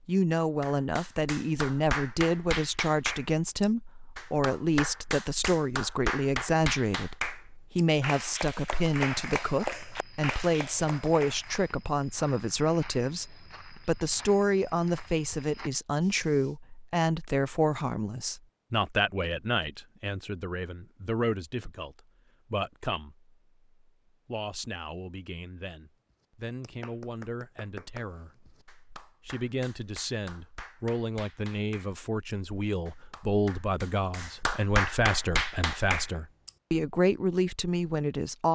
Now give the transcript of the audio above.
You know well enough that he either never did what is charged against him, or at least that the story is greatly exaggerated. He may have stuck a pin into the cook and played some boyish trick upon some of his relatives, but the story on the face of it is untrue and therefore harmless. Not that way at night, answered the raven. The road is difficult. But come. Loss now will be gained then. Then came a wonder and a terror. She began to descend, rolling like the nave of Fortune's wheel, bowled by the gods, and went faster and faster. Be a great relief to me when it is all